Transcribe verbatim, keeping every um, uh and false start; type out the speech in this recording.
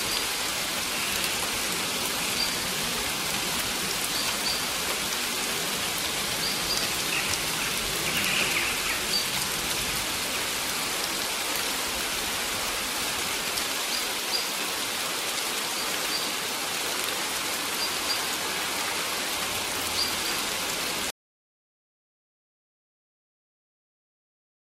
(no speech)